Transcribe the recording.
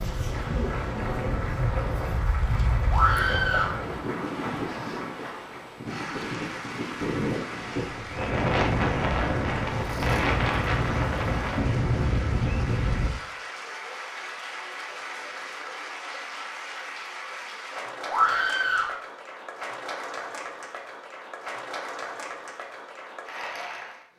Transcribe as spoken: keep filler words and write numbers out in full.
(no speech)